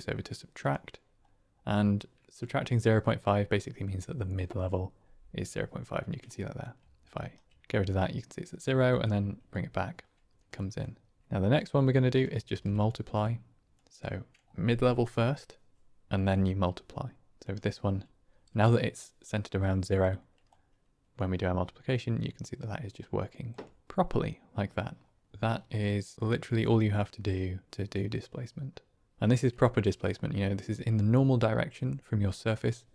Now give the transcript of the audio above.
over to subtract, and subtracting 0.5 basically means that the mid-level is 0.5, and you can see that there. If I get rid of that, you can see it's at 0, and then bring it back, it comes in. Now the next one we're going to do is just multiply. So mid-level first, and then you multiply. So with this one, now that it's centered around 0, when we do our multiplication, you can see that that is just working properly like that. That is literally all you have to do displacement. And this is proper displacement, you know, this is in the normal direction from your surface.